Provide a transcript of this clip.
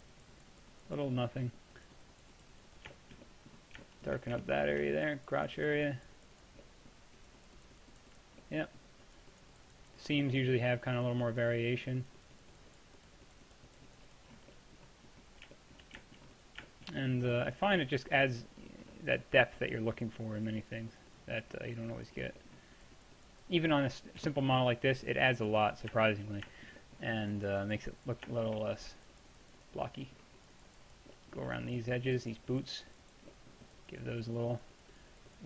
Little nothing. Darken up that area there, crotch area. Yep. Seams usually have kind of a little more variation. And I find it just adds that depth that you're looking for in many things that you don't always get. Even on a simple model like this, it adds a lot, surprisingly, and makes it look a little less blocky. Go around these edges, these boots, give those a little